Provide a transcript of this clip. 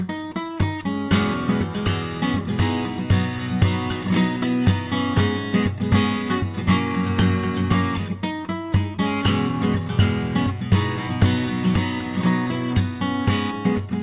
(no speech)